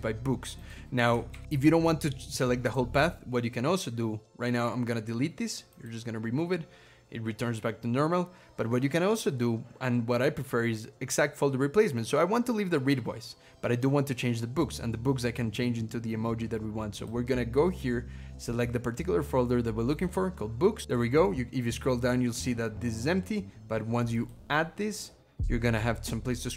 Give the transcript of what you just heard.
by books. Now, if you don't want to select the whole path, what you can also do, right now I'm gonna delete this, you're just gonna remove it, it returns back to normal. But what you can also do, and what I prefer, is exact folder replacement. So I want to leave the readwise, but I do want to change the books, and the books I can change into the emoji that we want. So we're gonna go here, select the particular folder that we're looking for, called books. There we go. If you scroll down, you'll see that this is empty, but once you add this, you're gonna have some place to